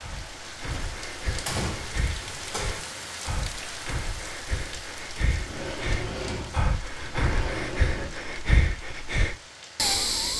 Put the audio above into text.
(no speech)